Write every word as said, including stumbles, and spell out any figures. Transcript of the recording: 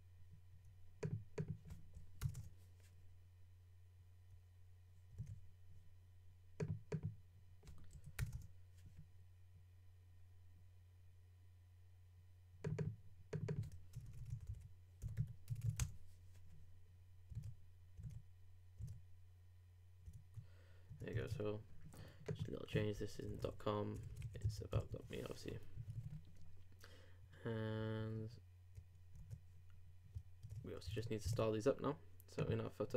There you go. So just a little change. This isn't .com. It's about .me, obviously. And we also just need to style these up now. So in our footer,